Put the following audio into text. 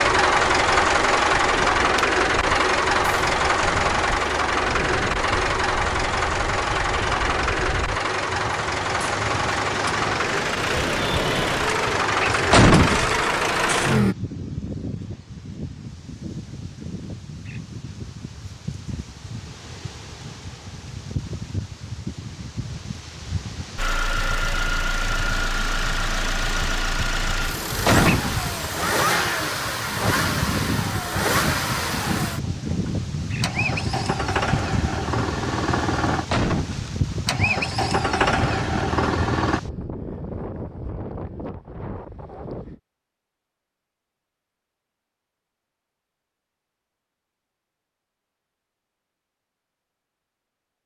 (no speech)